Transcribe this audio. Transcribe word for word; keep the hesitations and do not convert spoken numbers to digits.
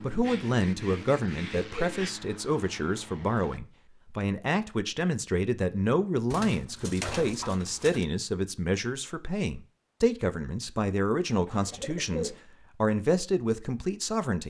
But who would lend to a government that prefaced its overtures for borrowing by an act which demonstrated that no reliance could be placed on the steadiness of its measures for paying? State governments, by their original constitutions, are invested with complete sovereignty.